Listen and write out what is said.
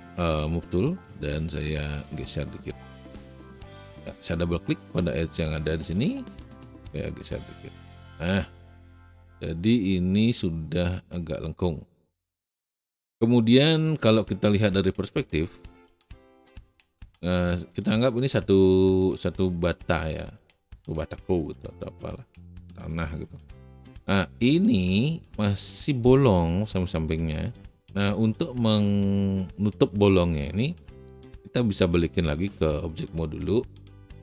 move tool dan saya geser dikit. Ya, saya double klik pada edge yang ada di sini, saya geser dikit. Nah, jadi ini sudah agak lengkung. Kemudian kalau kita lihat dari perspektif, kita anggap ini satu bata ya, satu bataku gitu atau apalah, tanah gitu. Nah, ini masih bolong samping-sampingnya. Nah, untuk menutup bolongnya ini kita bisa balikin lagi ke object mode dulu.